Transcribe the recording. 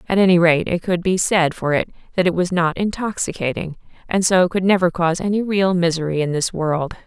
At any rate, it could be said for it that it was not intoxicating, and so could never cause any real misery in this world.